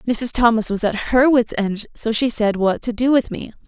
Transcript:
Mrs. Thomas was at her wit's end, so she said what to do with me.